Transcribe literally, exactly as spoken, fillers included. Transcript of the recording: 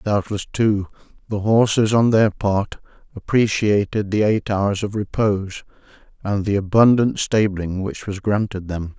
Doubtless, too, the horses on their part appreciated the eight hours of repose, and the abundant stabling which was granted them.